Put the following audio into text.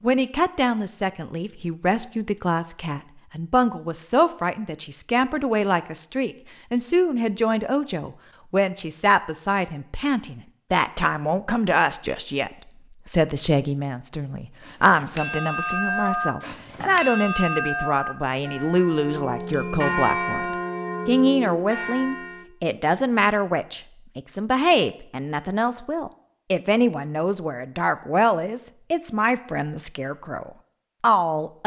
When he cut down the second leaf he rescued the Glass Cat, and Bungle was so frightened that she scampered away like a streak, and soon had joined Ojo, when she sat beside him panting. "That time won't come to us just yet," said the Shaggy Man sternly. "I'm something of a singer myself, and I don't intend to be throttled by any Lulus like your coal black one. Singing or whistling, it doesn't matter which. Makes 'em behave, and nothing else will. If anyone knows where a dark well is, it's my friend the Scarecrow." "All